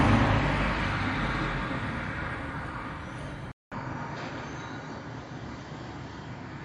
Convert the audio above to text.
(no speech)